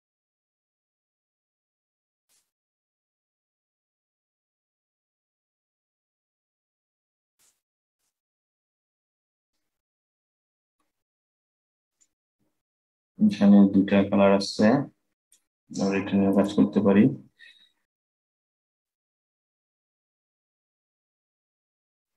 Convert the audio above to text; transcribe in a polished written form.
এখানে দুটা কালার আছে, আমরা এটা নিয়ে কাজ করতে পারি।